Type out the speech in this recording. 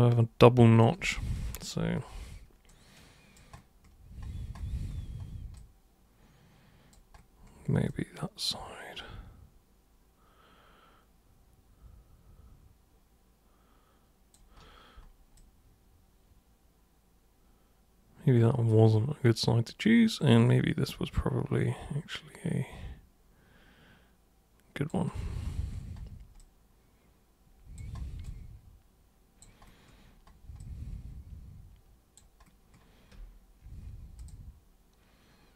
I have a double notch, so maybe that side. Maybe that one wasn't a good side to choose, and maybe this was probably actually a good one.